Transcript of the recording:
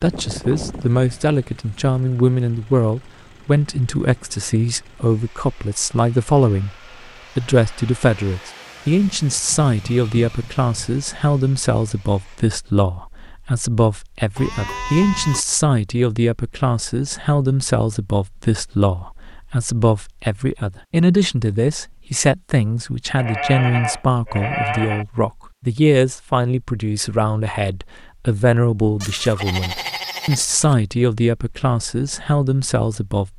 Duchesses, the most delicate and charming women in the world, went into ecstasies over couplets like the following, addressed to the Federates. The ancient society of the upper classes held themselves above this law, as above every other. The ancient society of the upper classes held themselves above this law, as above every other. In addition to this, he said things which had the genuine sparkle of the old rock. The years finally produced around the head a venerable dishevelment. The society of the upper classes held themselves above